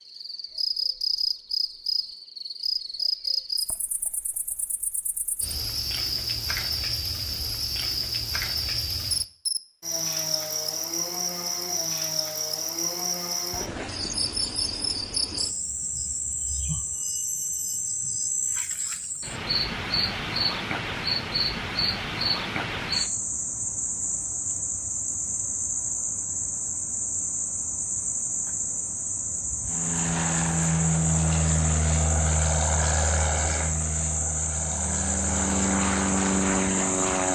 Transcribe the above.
(no speech)